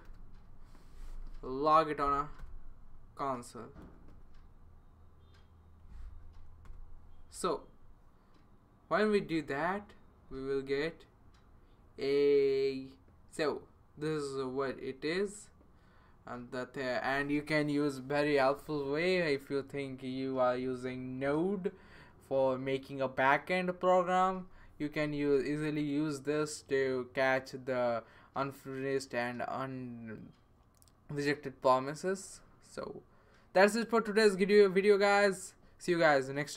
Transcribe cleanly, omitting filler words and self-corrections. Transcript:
log it on a console. So when we do that, we will get so this is what it is, and you can use very helpful way if you think you are using Node for making a backend program. You can easily use this to catch the unfinished and unrejected promises. So that's it for today's video guys. See you guys next time.